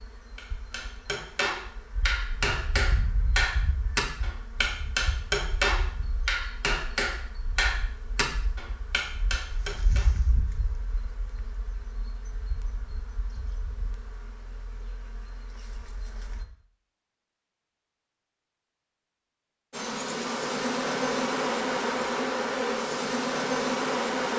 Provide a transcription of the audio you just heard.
(no speech)